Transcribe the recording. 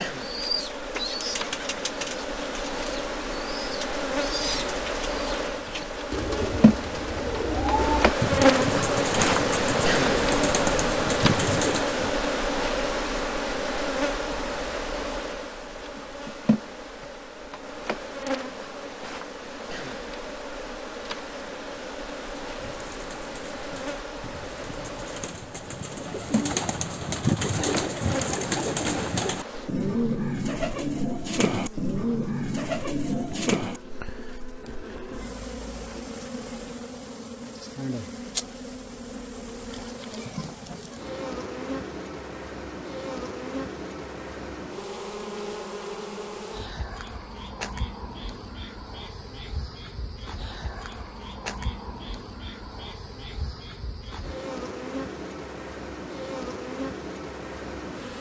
(no speech)